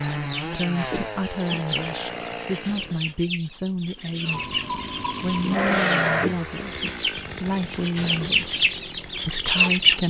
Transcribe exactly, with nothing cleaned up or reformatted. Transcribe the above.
turned to utter anguish, is not my being's only aim. When you are loveless, life will languish, but courage can